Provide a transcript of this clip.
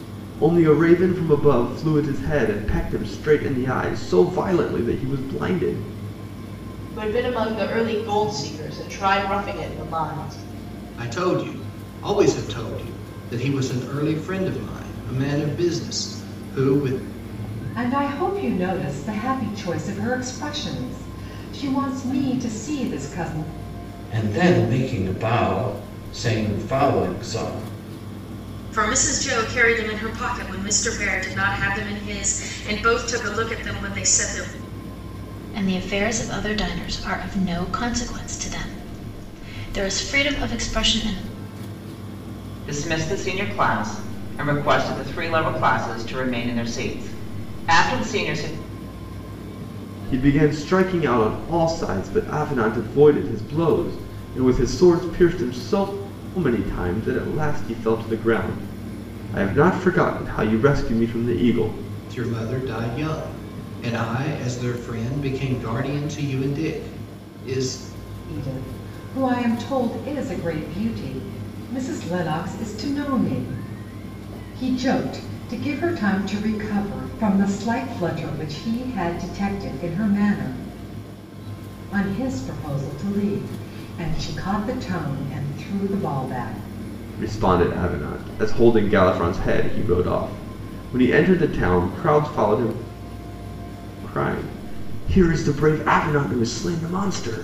Only a raven from above flew at his head and pecked him straight in the eyes so violently that he was blinded. Who had been among the early gold seekers and tried roughing it in the mines. I told you, always have told you, that he was an early friend of mine, a man of business, who with... And I hope you noticed the happy choice of her expressions. She wants me to see this cousin. And then making a bow, saying the following song. For Mrs. Joe carried them in her pocket when Mr. Bear did not have them in his, and both took a look at them when they said them. And the affairs of other diners are of no consequence to them. There is freedom of expression in them. Dismiss the senior class and requested the 3 lower classes to remain in their seats. After the seniors had... He began striking out on all sides, but Avenant avoided his blows, and with his swords pierced him so many times that at last he fell to the ground. I have not forgotten how you rescued me from the eagle. Your mother died young, and I, as their friend, became guardian to you and Dick. Is... Edith, who I am told is a great beauty. Mrs. Lennox is to know me. He joked to give her time to recover from the slight flutter which he had detected in her manner on his proposal to leave, and she caught the tone and threw the ball back. Responded Avenant, as holding Galifron's head he rode off. When he entered the town, crowds followed him, crying, "Here is the brave Avenant who has slain the monster!"